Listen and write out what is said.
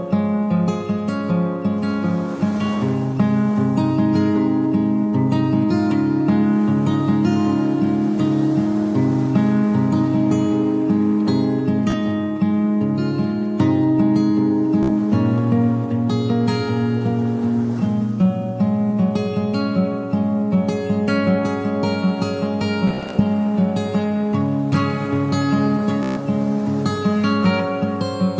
(no speech)